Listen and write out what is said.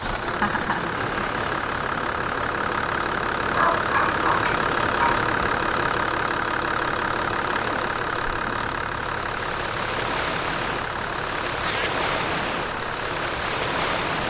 (no speech)